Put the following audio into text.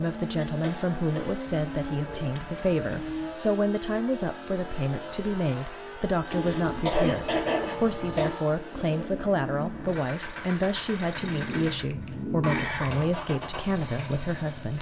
of the gentleman from whom it was said that he obtained the favor, so when the time was up for the payment to be made, the doctor was not prepared. Horsey therefore claimed the collateral, the wife, and thus she had to meet the issue, or make a timely escape to Canada with her husband.